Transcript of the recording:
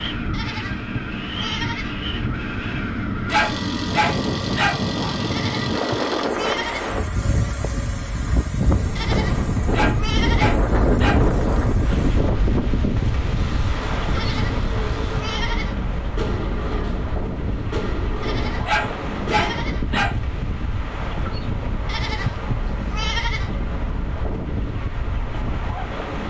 (no speech)